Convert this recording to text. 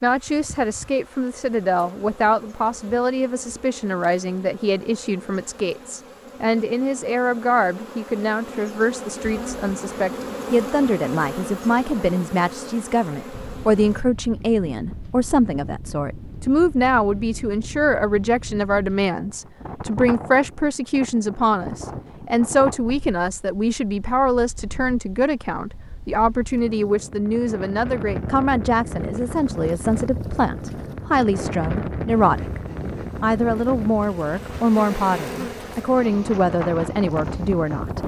Malchus had escaped from the citadel without the possibility of a suspicion arising that he had issued from its gates, and in his Arab garb he could now traverse the streets unsuspected. He had thundered at Mike as if Mike had been His Majesty's government, or the encroaching alien, or something of that sort. To move now would be to ensure a rejection of our demands, to bring fresh persecutions upon us, and so to weaken us that we should be powerless to turn to good account the opportunity which the news of another great... Comrade Jackson is essentially a sensitive plant, highly strung, neurotic. Either a little more work or more pottery, according to whether there was any work to do or not.